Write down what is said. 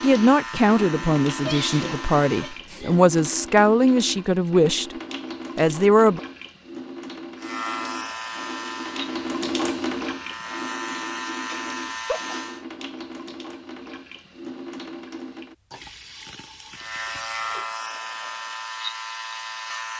He had not counted upon this addition to the party, and was as scowling as she could have wished. As they were